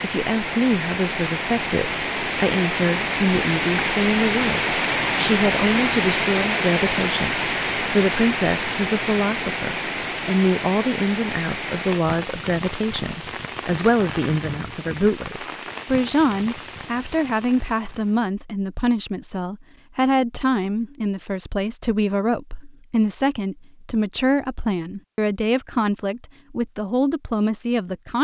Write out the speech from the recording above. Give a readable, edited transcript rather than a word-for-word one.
If you ask me how this was effected, I answer, in the easiest way in the world. She had only to destroy gravitation, for the princess was a philosopher, and knew all the ins and outs of the laws of gravitation, as well as the ins and outs of her bootlace. For Jean, after having passed a month in the punishment cell, had had time, in the first place, to weave a rope, in the second, to mature a plan. After a day of conflict with the whole diplomacy of the